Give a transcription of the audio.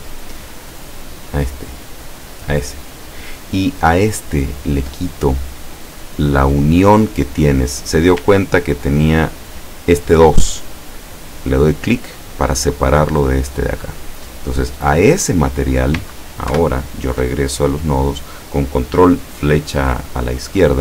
a ese, y a este le quito la unión que tienes. Se dio cuenta que tenía este 2, le doy clic para separarlo de este de acá. Entonces a ese material ahora yo regreso a los nodos con control flecha a la izquierda